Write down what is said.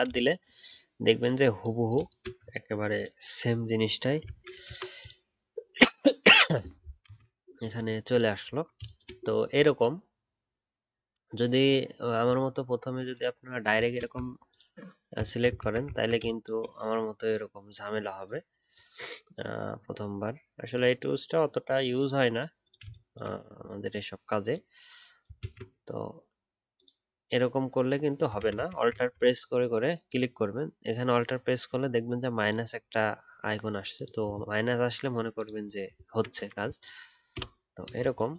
Enter দিলে দেখবেন যে হুবহু একেবারে সেম জিনিসটাই এখানে চলে আসলো। তো এরকম যদি আমার মতো প্রথমে যদি আপনারা ডাইরেক্ট এরকম সিলেক্ট করেন তাহলে কিন্তু আমার মতো এরকম ঝামেলা হবে প্রথমবার। আসলে এই টুলসটা অতটা ইউজ হয় না আমাদের এসব কাজে, তো এরকম করলে কিন্তু হবে না। অল্টার প্রেস করে করে ক্লিক করবেন, এখানে অল্টার প্রেস করলে দেখবেন যে মাইনাস একটা আইকন আসছে, তো মাইনাস আসলে মনে করবেন যে হচ্ছে কাজ। তো এরকম